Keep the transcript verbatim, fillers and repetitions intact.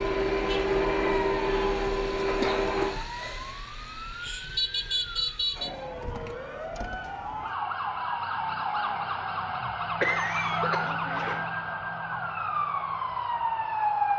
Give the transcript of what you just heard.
(no speech)